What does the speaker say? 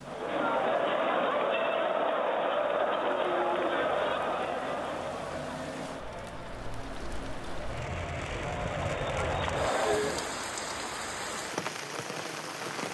(no speech)